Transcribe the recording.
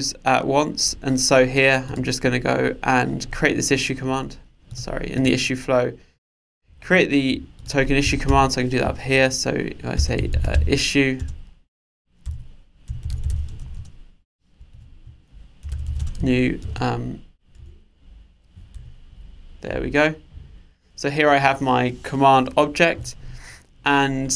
at once, and so here I'm just going to go and create this issue command. Sorry, in the issue flow, create the token issue command, so I can do that up here. So if I say issue, new, there we go. So here I have my command object, and